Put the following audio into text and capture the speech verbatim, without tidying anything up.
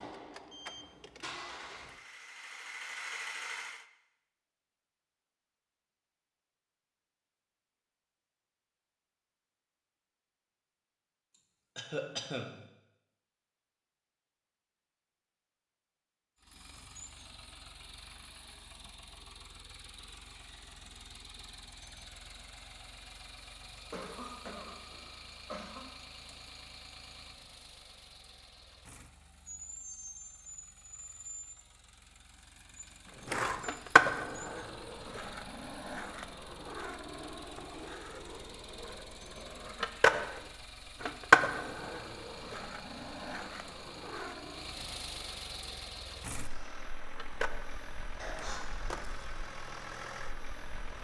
(no speech)